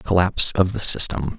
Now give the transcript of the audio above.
collapse of the system.